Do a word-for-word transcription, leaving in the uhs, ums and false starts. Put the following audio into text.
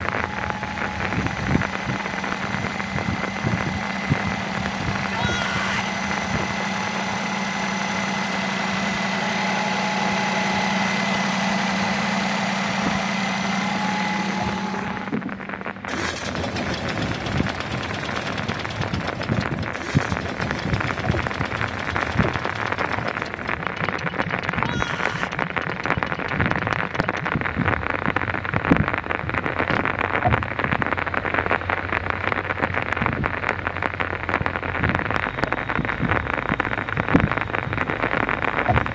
(no speech)